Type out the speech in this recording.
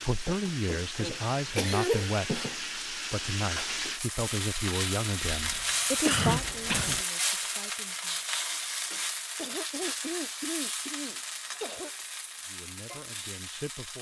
For 30 years his eyes had not been wet, but tonight he felt as if he were young again. It is that exciting. You would never again sit before